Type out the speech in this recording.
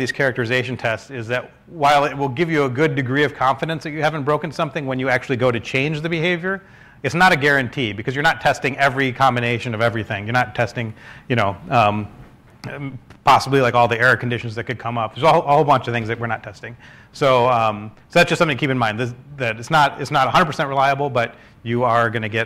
these characterization tests is that while it will give you a good degree of confidence that you haven't broken something when you actually go to change the behavior, it's not a guarantee because you're not testing every combination of everything. You're not testing, you know, possibly like all the error conditions that could come up. There's a whole bunch of things that we're not testing. So, so that's just something to keep in mind. That it's not 100% reliable, but you are going to get